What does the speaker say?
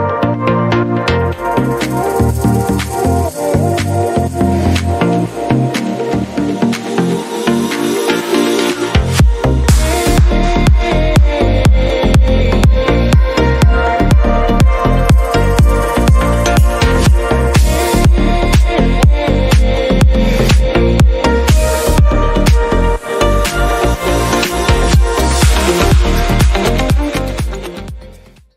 (no speech)